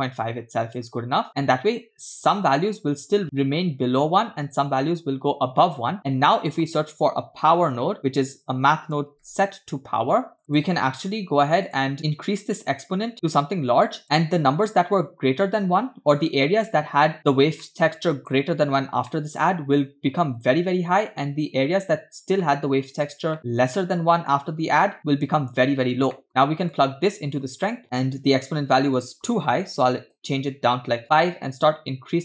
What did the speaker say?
0.5 itself is good enough. And that way, some values will still remain below 1 and some values will go above 1. And now if we search for a power node, which is a math node set to power, we can actually go ahead and increase this exponent to something large, and the numbers that were greater than 1 or the areas that had the wave texture greater than 1 after this add will become very, very high, and the areas that still had the wave texture lesser than 1 after the add will become very, very low. Now we can plug this into the strength, and the exponent value was too high, so I'll change it down to like 5 and start increasing